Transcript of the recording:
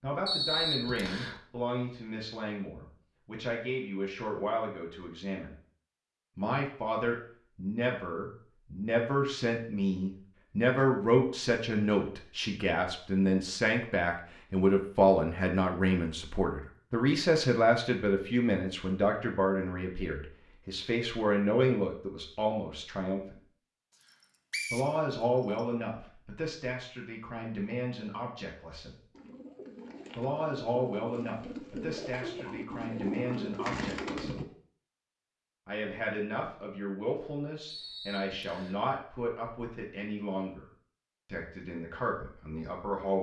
How about the diamond ring belonging to Miss Langmore, which I gave you a short while ago to examine? My father never wrote such a note, she gasped, and then sank back and would have fallen had not Raymond supported her. The recess had lasted but a few minutes when Dr. Barton reappeared. His face wore a knowing look that was almost triumphant. The law is all well enough, but this dastardly crime demands an object lesson. The law is all well enough, but this dastardly crime demands an object lesson. I have had enough of your willfulness, and I shall not put up with it any longer. Protected in the carpet on the upper hallway.